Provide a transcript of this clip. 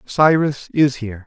Cyrus is here.